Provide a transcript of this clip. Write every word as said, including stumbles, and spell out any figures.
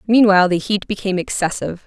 Meanwhile, the heat became excessive.